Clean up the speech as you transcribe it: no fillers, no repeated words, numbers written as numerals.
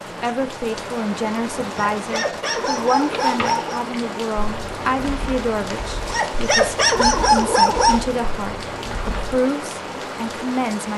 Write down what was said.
ever faithful and generous advisor, the one friend I have in the world, Ivan Feodorovich, with his keen insight into the heart, approves and commends my